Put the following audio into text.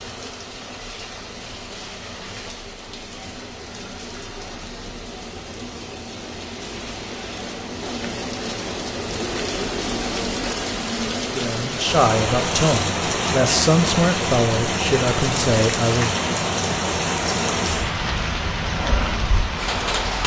Shy about tone, lest some smart fellow should up and say I was